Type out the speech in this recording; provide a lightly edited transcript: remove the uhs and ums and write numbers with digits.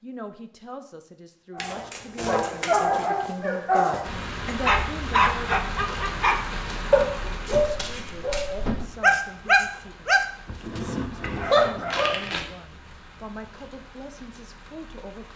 You know, he tells us it is through much tribulation we enter the kingdom of God, and that whom the Lord every son can he receive it. It seems to be the only one, while my cup of blessings is full to overflow.